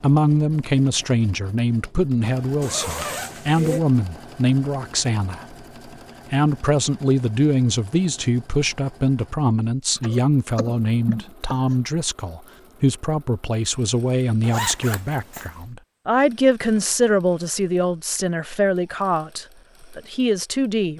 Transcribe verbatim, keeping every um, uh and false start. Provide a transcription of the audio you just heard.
Among them came a stranger named Pudd'nhead Wilson, and a woman named Roxana. And presently the doings of these two pushed up into prominence a young fellow named Tom Driscoll, whose proper place was away in the obscure background. "I'd give considerable to see the old sinner fairly caught, but he is too deep.